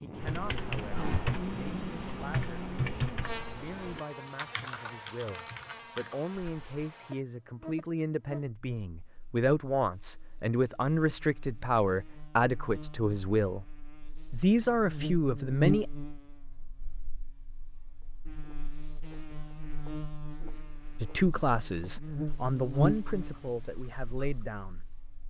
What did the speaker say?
He cannot, however, change his flattery merely by the maxims of his will, but only in case he is a completely independent being, without wants, and with unrestricted power adequate to his will. These are a few of the many two classes, on the one principle that we have laid down.